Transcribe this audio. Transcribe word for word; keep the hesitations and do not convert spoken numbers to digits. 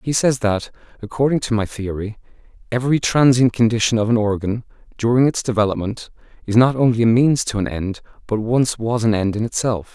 He says that, according to my theory, every transient condition of an organ, during its development, is not only a means to an end, but once was an end in itself.